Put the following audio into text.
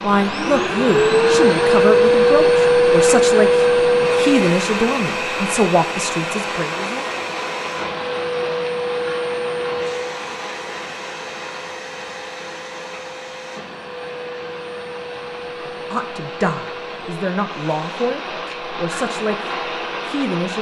Why, look, you may cover it with a brooch, or such like heathenish adornment, and so walk the streets as brave as you. Ought to die. Is there not law for it? Or such like heathenish